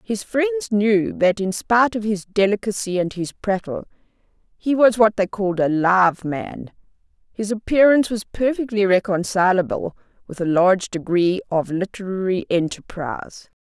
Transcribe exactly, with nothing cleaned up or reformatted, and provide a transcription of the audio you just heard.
His friends knew that in spite of his delicacy and his prattle, he was what they called a live man. His appearance was perfectly reconcilable with a large degree of literary enterprise.